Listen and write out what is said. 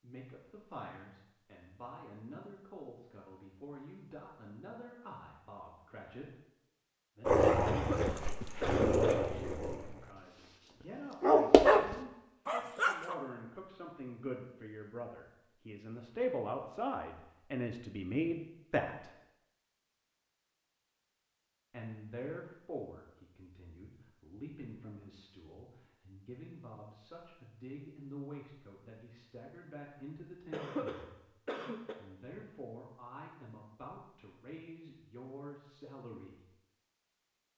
Make up the fires, and buy another coal scuttle before you dot another I, Bob Cratchit." Then and cried, "Get up, you fool! Fetch some water and cook something good for your brother. He is in the stable outside, and is to be made fat." "And therefore," he continued, leaping from his stool, and giving Bob such a dig in the waistcoat that he staggered back into the tent again, "and therefore I am about to raise your salary."